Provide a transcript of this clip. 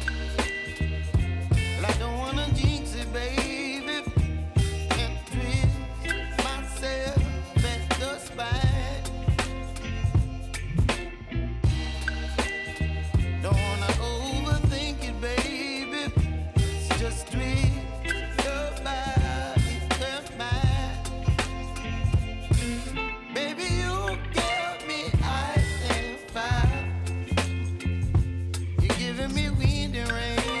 Well, I don't wanna jinx it, baby, and twist myself at the spine. Don't wanna overthink it, baby. It's just twist your body, your mind. Baby, you give me ice and fire. You're giving me wind and rain.